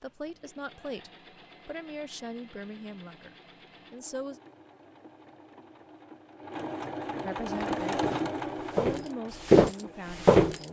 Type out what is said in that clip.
The plate is not plate, but a mere shiny Birmingham lacquer, and so is represent very well one of the most commonly found examples